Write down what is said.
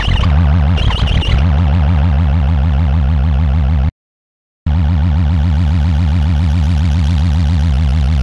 (no speech)